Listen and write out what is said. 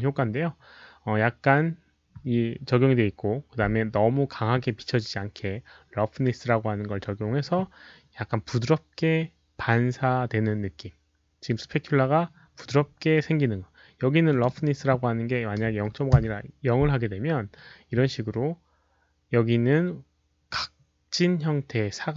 효과인데요. 약간 적용이 되어 있고, 그 다음에 너무 강하게 비춰지지 않게 러프니스라고 하는 걸 적용해서 약간 부드럽게 반사되는 느낌. 지금 스페‌큘라가 부드럽게 생기는 거. 여기는 러프니스라고 하는 게 만약에 0.5가 아니라 0을 하게 되면 이런 식으로 여기는 각진 형태의